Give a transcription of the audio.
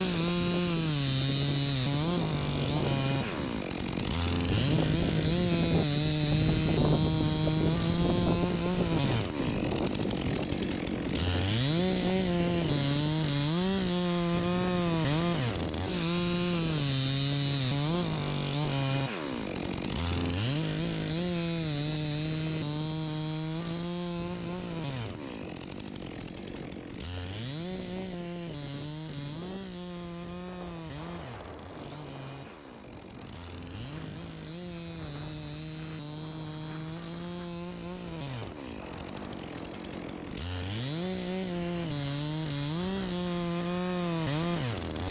(no speech)